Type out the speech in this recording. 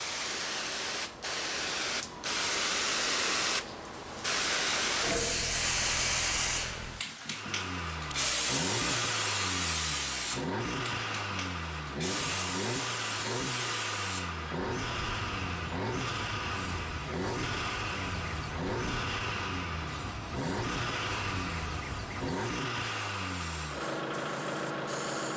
(no speech)